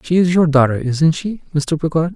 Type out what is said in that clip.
She is your daughter, isn't she, Mr. Picard?